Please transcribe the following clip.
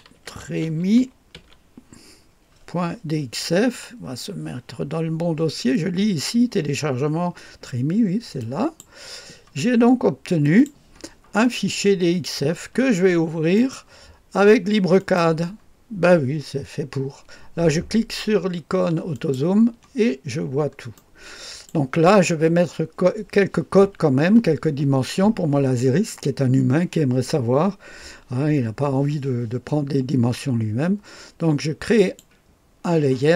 Trémy.dxf, on va se mettre dans le bon dossier, je lis ici, téléchargement Trémy, oui, c'est là. J'ai donc obtenu un fichier DXF que je vais ouvrir avec LibreCAD. Ben oui, c'est fait pour. Là, je clique sur l'icône AutoZoom et je vois tout. Donc là, je vais mettre quelques codes quand même, quelques dimensions pour mon lasériste, qui est un humain qui aimerait savoir. Hein, il n'a pas envie de prendre les dimensions lui-même. Donc je crée un layer.